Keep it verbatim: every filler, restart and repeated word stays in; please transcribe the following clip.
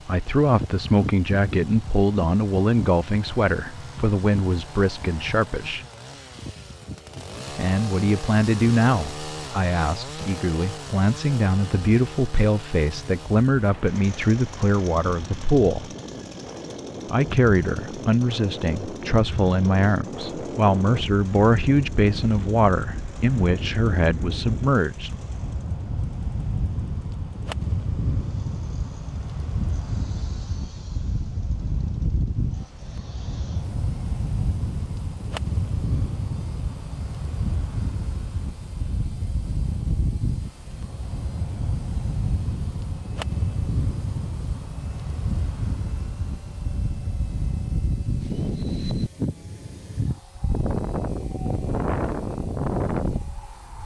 I threw off the smoking jacket and pulled on a woolen golfing sweater, for the wind was brisk and sharpish. "And what do you plan to do now?" I asked eagerly, glancing down at the beautiful pale face that glimmered up at me through the clear water of the pool. I carried her, unresisting, trustful in my arms, while Mercer bore a huge basin of water, in which her head was submerged.